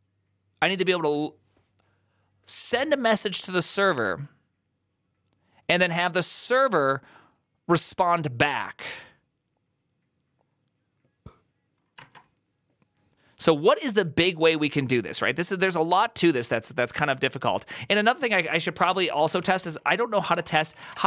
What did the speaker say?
I need to be able to send a message to the server and then have the server respond back. So what is the big way we can do this, right? There's a lot to this that's kind of difficult. And another thing I should probably also test is I don't know how to test